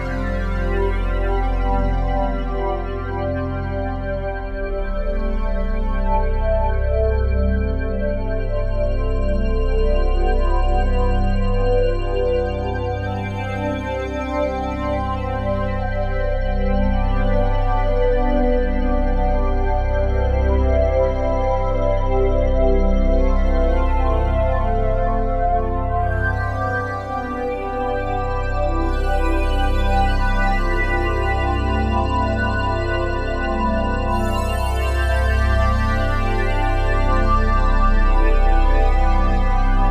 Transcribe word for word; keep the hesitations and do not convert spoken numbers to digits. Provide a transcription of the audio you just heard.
(no speech)